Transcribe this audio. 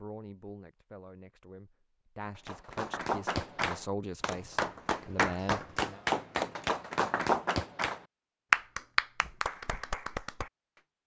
brawny bull-necked fellow next to him dashed his clenched fist in the soldier's face, and the man